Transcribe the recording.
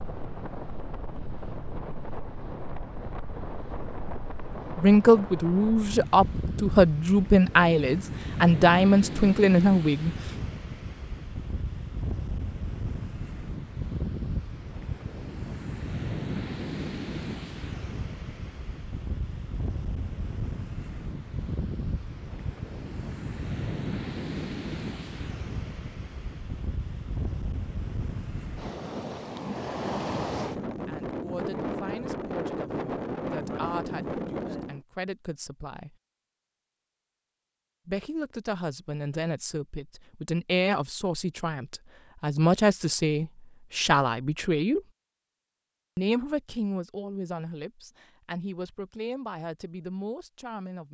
Wrinkled with rouge up to her drooping eyelids and diamonds twinkling in her wig, and ordered the finest portrait of him that art had produced and credit could supply. Becky looked at her husband and then at Sir Pitt with an air of saucy triumph, as much as to say, "Shall I betray you?" The name of a king was always on her lips, and he was proclaimed by her to be the most charming of